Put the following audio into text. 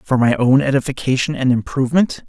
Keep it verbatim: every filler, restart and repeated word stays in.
for my own edification and improvement,